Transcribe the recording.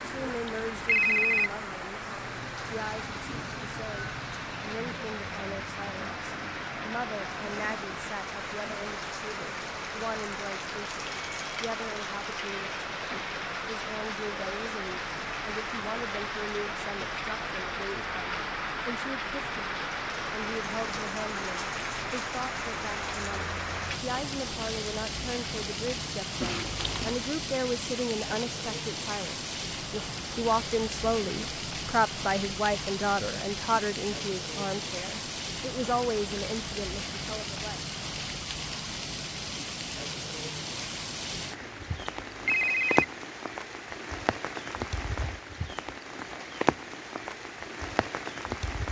Soon they merged into nearing minds. The eyes had ceased to say, and then came the final silence. Mother and Maggie sat at the other end of the table, one in blank faces, the other in palpitating expression. His hands moved uneasily, as if he wanted them to remove some obstruction that weighed upon them. And she had kissed him, and he had held her hand a moment. His thoughts went back to mother. The eyes in the parlor were not turned toward the bridge just then, and the group there was sitting in unexpected silence. He walked in slowly, propped by his wife and daughter, and tottered into his armchair. It was always an incident Mr. Tulliver liked.